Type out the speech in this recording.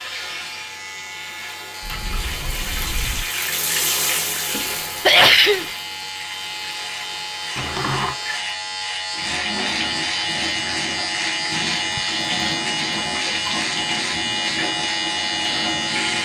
(no speech)